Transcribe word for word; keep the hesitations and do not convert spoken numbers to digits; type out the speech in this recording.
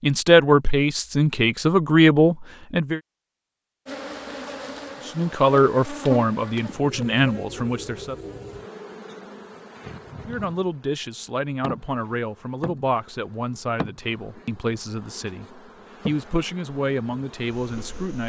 Instead were pastes and cakes of agreeable and very in color or form of the unfortunate animals from which their substance appeared on little dishes sliding out upon a rail from a little box at one side of the table in places of the city. He was pushing his way among the tables and scrutinizing